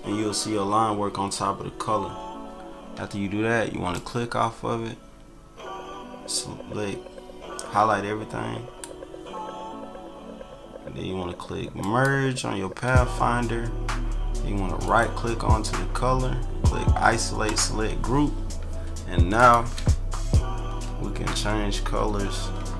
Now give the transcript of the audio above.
and you'll see a line work on top of the color. After you do that, you want to click off of it, select, highlight everything, and then you want to click merge on your Pathfinder. You want to right click onto the color, click isolate, select group, and now we can change colors